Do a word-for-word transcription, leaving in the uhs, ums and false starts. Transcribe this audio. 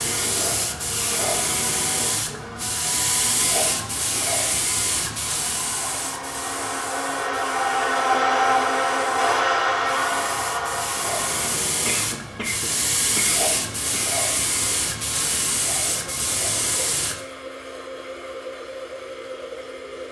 (no speech)